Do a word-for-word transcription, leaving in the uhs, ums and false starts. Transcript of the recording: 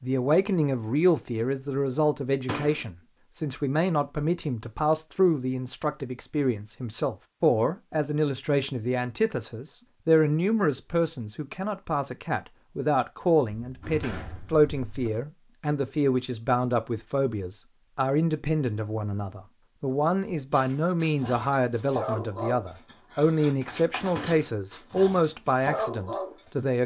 The awakening of real fear is the result of education, since we may not permit him to pass through the instructive experience himself. For, as an illustration of the antithesis, there are numerous persons who cannot pass a cat without calling and petting it. Floating fear and the fear which is bound up with phobias are independent of one another. The one is by no means a higher development of the other. Only in exceptional cases, almost by accident, do they